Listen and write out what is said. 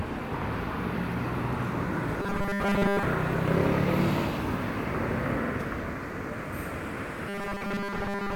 (no speech)